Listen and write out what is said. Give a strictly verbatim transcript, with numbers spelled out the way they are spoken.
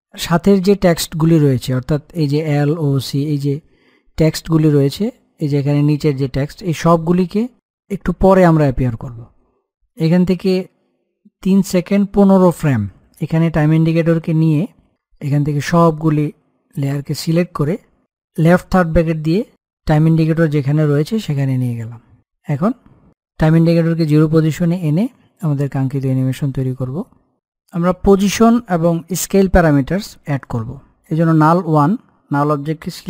সাথের যে টেক্সটগুলি রয়েছে অর্থাৎ এই যে এল ও সি এই যে টেক্সটগুলি রয়েছে এই যে এখানে নিচের যে টেক্সট এই সবগুলিকে একটু পরে আমরা অ্যাপিয়ার করব। এখান থেকে তিন সেকেন্ড পনেরো ফ্রেম এখানে টাইম ইন্ডিকেটরকে নিয়ে এখান থেকে সবগুলি লেয়ারকে সিলেক্ট করে লেফট থার্ড ব্র্যাকেট দিয়ে টাইম ইন্ডিকেটর যেখানে রয়েছে সেখানে নিয়ে গেলাম। এখন টাইম ইন্ডিকেটরকে জিরো পজিশনে এনে আমাদের কাঙ্ক্ষিত অ্যানিমেশন তৈরি করব। আমরা পজিশন এবং স্কেল প্যারামিটারস অ্যাড করব। এই জন্য নাল ওয়ান নাল অবজেক্টকে